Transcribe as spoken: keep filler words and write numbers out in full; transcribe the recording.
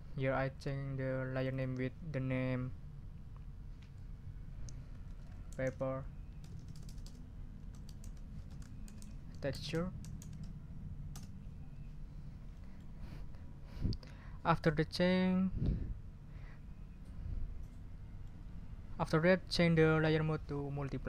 Here I change the layer name with the name paper texture. After the change, after that change the layer mode to multiply.